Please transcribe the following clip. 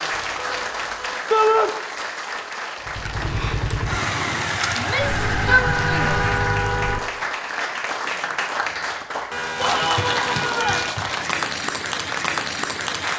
Philip! Mr. Philip!